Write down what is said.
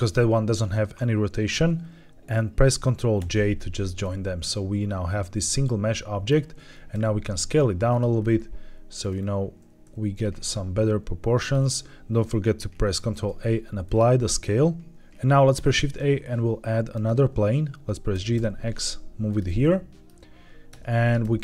because that one doesn't have any rotation, and press Ctrl J to just join them. So we now have this single mesh object, and now we can scale it down a little bit, so you know we get some better proportions. Don't forget to press Ctrl A and apply the scale. And now let's press Shift A and we'll add another plane. Let's press G, then X, move it here, and we